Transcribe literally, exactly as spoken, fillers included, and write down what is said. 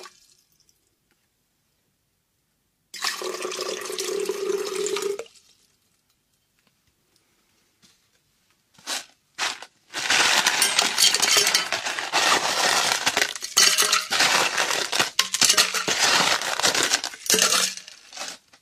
(no speech)